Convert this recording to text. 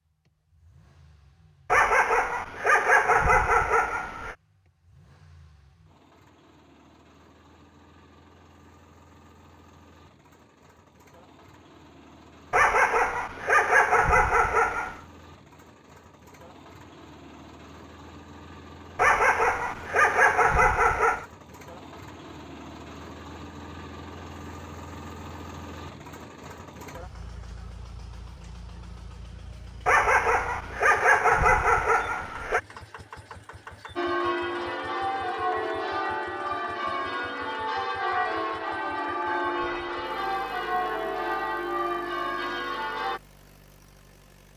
(no speech)